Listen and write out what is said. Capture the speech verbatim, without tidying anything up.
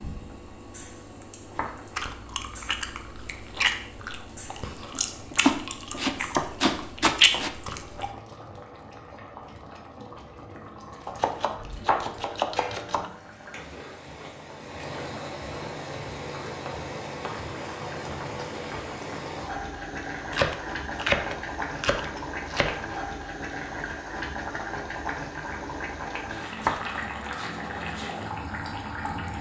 (no speech)